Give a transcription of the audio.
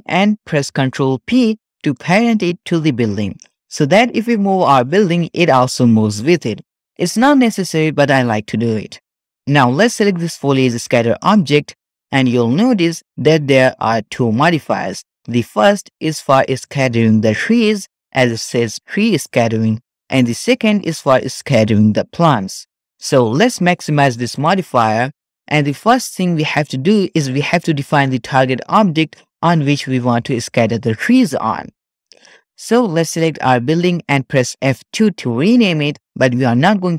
and press Ctrl P to parent it to the building, so that if we move our building, it also moves with it. It's not necessary, but I like to do it. Now let's select this foliage scatter object, and you'll notice that there are two modifiers. The first is for scattering the trees, as it says tree scattering, and the second is for scattering the plants. So let's maximize this modifier, and the first thing we have to do is we have to define the target object on which we want to scatter the trees on. So let's select our building and press F2 to rename it, but we are not going